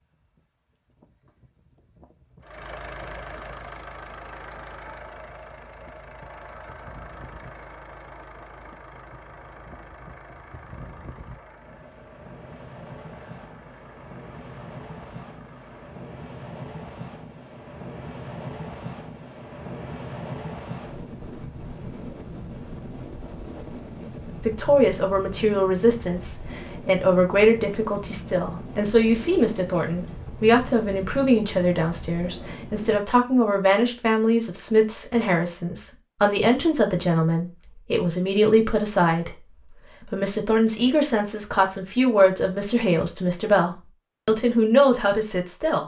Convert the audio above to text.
Victorious over material resistance and over greater difficulty still. And so you see, Mr. Thornton, we ought to have been improving each other downstairs instead of talking over vanished families of Smiths and Harrisons. On the entrance of the gentleman, it was immediately put aside. But Mr. Thornton's eager senses caught some few words of Mr. Hales to Mr. Bell. Milton, who knows how to sit still.